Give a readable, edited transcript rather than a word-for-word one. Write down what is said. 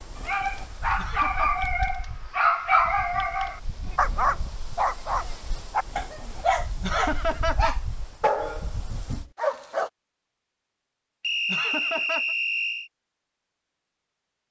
(no speech)